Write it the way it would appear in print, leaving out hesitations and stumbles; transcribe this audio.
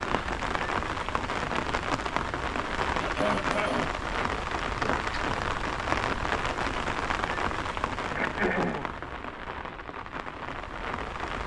(no speech)